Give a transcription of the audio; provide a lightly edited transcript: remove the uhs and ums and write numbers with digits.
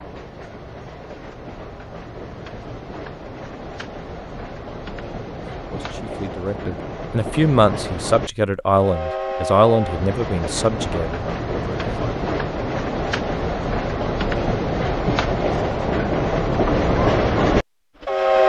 was chiefly directed. In a few months he subjugated Ireland, as Ireland had never been subjugated.